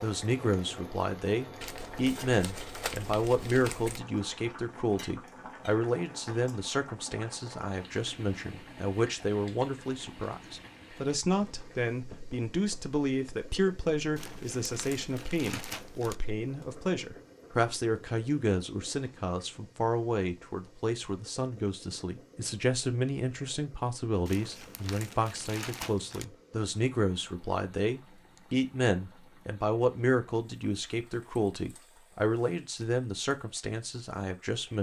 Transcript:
"Those Negroes," replied they, "eat men, and by what miracle did you escape their cruelty?" I related to them the circumstances I have just mentioned, at which they were wonderfully surprised. Let us not, then, be induced to believe that pure pleasure is the cessation of pain, or pain of pleasure. Perhaps they are Cayugas or Senecas from far away toward the place where the sun goes to sleep. It suggested many interesting possibilities, and Running Fox studied it closely. "Those Negroes," replied they, "eat men, and by what miracle did you escape their cruelty?" I related to them the circumstances I have just mentioned.